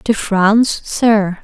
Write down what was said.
to France, sir.